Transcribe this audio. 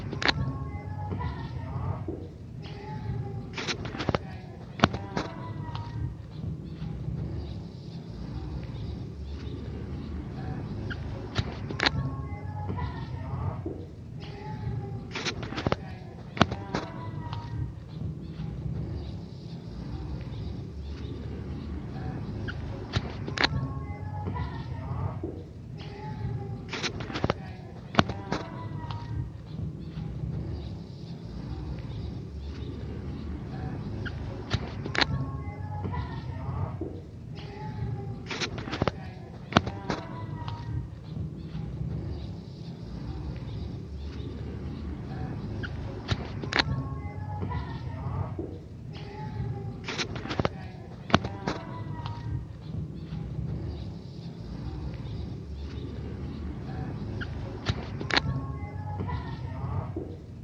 (no speech)